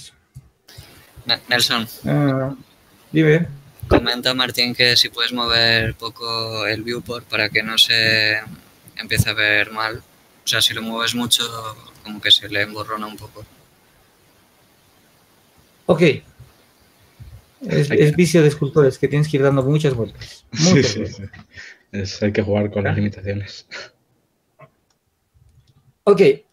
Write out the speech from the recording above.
Nelson. Dime. Comenta Martín que si puedes mover poco el viewport para que no se empiece a ver mal. O sea, si lo mueves mucho, como que se le emborrona un poco. Ok. Es vicio de escultores, que tienes que ir dando muchas vueltas. Muchas vueltas. Hay que jugar con las limitaciones. Ok,